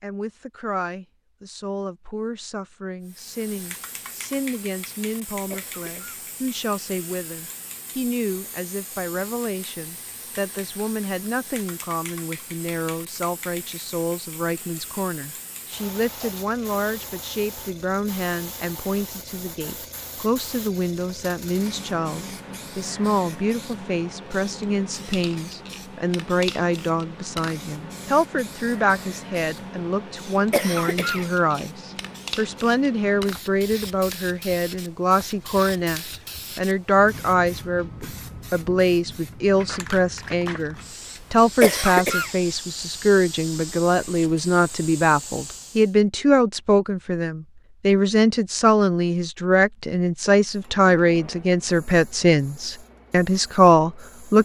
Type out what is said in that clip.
And with the cry, the soul of poor suffering, sinned against Min Palmer fled. Who shall say whither? He knew, as if by revelation, that this woman had nothing in common with the narrow, self-righteous souls of Reichman's Corner. She lifted one large but shapely brown hand and pointed to the gate. Close to the window sat Min's child, his small, beautiful face pressed against the panes, and the bright-eyed dog beside him. Telford threw back his head and looked once more into her eyes. Her splendid hair was braided about her head in a glossy coronet, and her dark eyes were ablaze with ill-suppressed anger. Telford's passive face was discouraging, but Galletly was not to be baffled. He had been too outspoken for them. They resented sullenly his direct and incisive tirades against their pet sins. At his call,